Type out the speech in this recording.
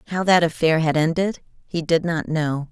How that affair had ended, he did not know.